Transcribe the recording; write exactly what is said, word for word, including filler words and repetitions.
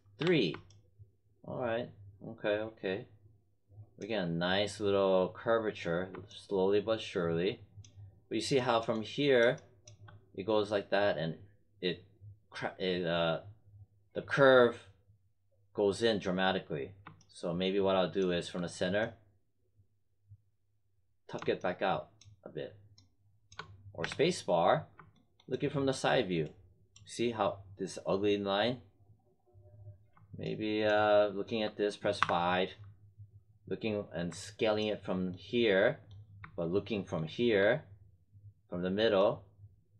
three. Alright, okay, okay. We get a nice little curvature, slowly but surely. But you see how from here, it goes like that, and it, it uh, the curve goes in dramatically. So maybe what I'll do is from the center, tuck it back out a bit. Or spacebar, looking from the side view. See how this ugly line? Maybe uh, looking at this, press five. Looking and scaling it from here, but looking from here, from the middle,